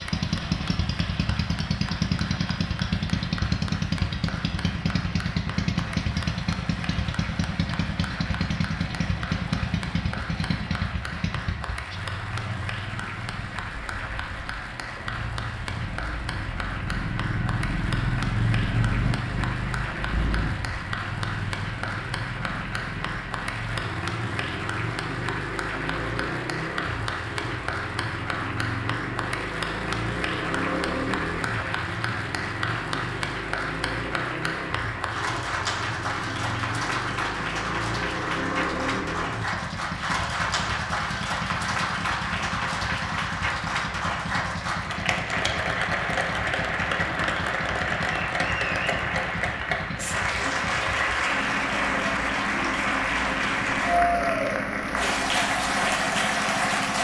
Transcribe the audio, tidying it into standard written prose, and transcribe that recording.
(no speech)